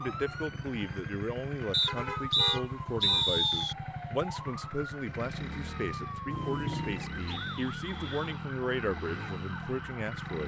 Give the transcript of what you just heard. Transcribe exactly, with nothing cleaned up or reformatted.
It's difficult to believe that there were only electronically controlled recording devices. Once, when supposedly blasting through space at three-quarters space speed, he received a warning from the radar bridge of an approaching asteroid.